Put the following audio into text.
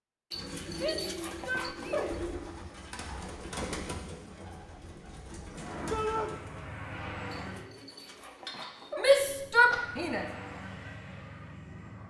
Mr. Penis.